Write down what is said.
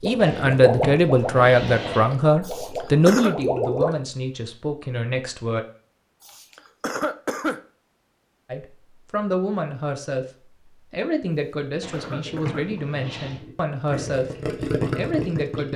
Even under the terrible trial that wrung her, the nobility of the woman's nature spoke in her next word. Right? From the woman herself. Everything that could distress me, she was ready to mention. Everything that could